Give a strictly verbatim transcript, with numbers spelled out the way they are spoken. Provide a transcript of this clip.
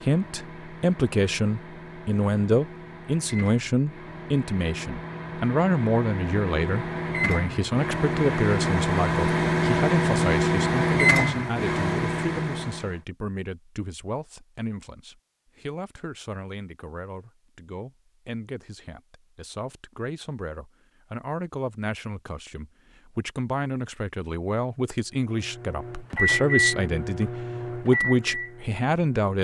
hint, implication, innuendo, insinuation, intimation. And rather more than a year later, during his unexpected appearance in Sulaco, he had emphasized his uncompromising attitude with the freedom and sincerity permitted to his wealth and influence. He left her suddenly in the corredor to go and get his hat, a soft gray sombrero, an article of national costume, which combined unexpectedly well with his English get-up, to preserve his identity, with which he had endowed